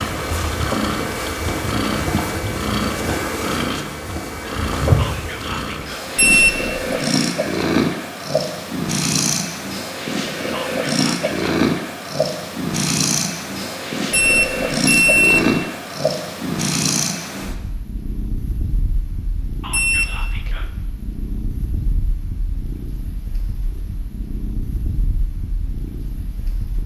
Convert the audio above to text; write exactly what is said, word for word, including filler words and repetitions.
(no speech)